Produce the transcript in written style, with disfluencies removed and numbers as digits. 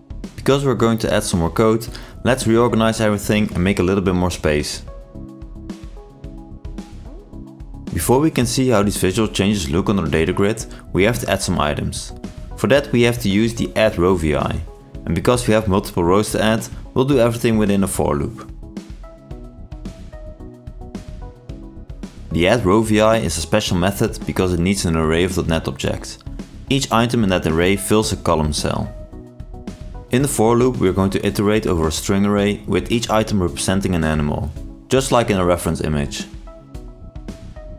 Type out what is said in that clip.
Because we're going to add some more code, let's reorganize everything and make a little bit more space. Before we can see how these visual changes look on our data grid, we have to add some items. For that we have to use the add row VI. And because we have multiple rows to add, we'll do everything within a for loop. The add row VI is a special method because it needs an array of .NET objects. Each item in that array fills a column cell. In the for loop we are going to iterate over a string array with each item representing an animal, just like in a reference image.